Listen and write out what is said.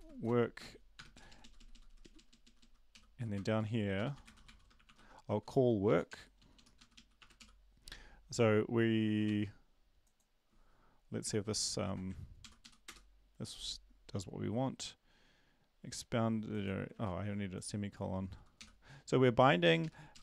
work, and then down here I'll call work. So let's see if this this does what we want. Expound. Oh, I need a semicolon. So we're binding